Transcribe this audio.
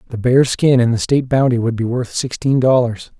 The bare skin and the state bounty would be worth $16.